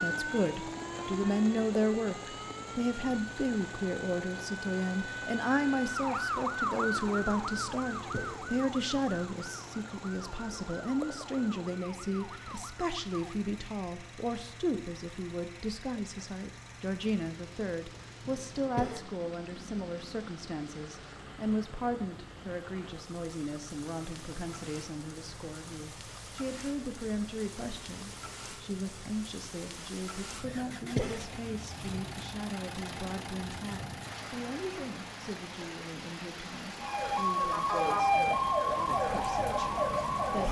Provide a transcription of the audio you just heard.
That's good. Do the men know their work? They have had very clear orders, citoyen, and I myself spoke to those who were about to start. They are to shadow as secretly as possible any stranger they may see, especially if he be tall, or stoop as if he would disguise his height. Georgina, the third, was still at school under similar circumstances, and was pardoned her egregious noisiness and wanton propensities under the score of youth. She had heard the peremptory question. She looked anxiously at the Jew, who could not read his face beneath the shadow of his broad-brimmed hat. "Say anything," said the Jew in a injured tone.